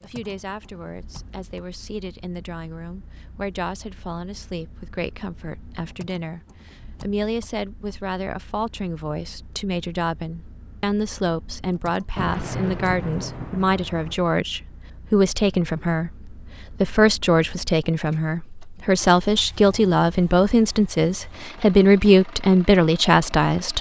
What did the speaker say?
A few days afterwards, as they were seated in the drawing room, where Joss had fallen asleep with great comfort after dinner, Amelia said with rather a faltering voice to Major Dobbin: "Down the slopes and broad paths in the gardens reminded her of George, who was taken from her. The first George was taken from her. Her selfish, guilty love in both instances had been rebuked and bitterly chastised.